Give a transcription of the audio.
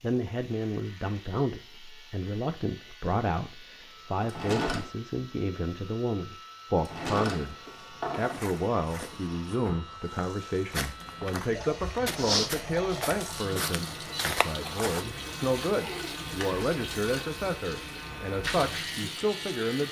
Then the headman was dumbfounded, and reluctantly brought out 5 gold pieces and gave them to the woman. Fox pondered. After a while, he resumed the conversation. One takes up a fresh loan at the tailor's bank, for instance, replied Ford. It's no good. You are registered as assessor, and as such, you still figure in the